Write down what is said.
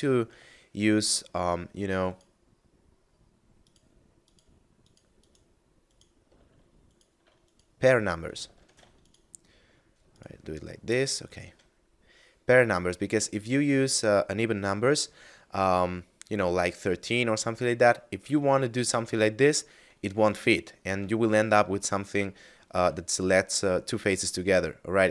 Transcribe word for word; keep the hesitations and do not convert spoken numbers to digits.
to use, um, you know, pair numbers. Right, do it like this. Okay, pair numbers, because if you use uh, an even numbers, um, you know, like thirteen or something like that, if you want to do something like this, it won't fit, and you will end up with something uh, that selects uh, two faces together. All right.